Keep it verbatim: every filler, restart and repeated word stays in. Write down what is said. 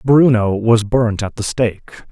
Bruno was burnt at the stake.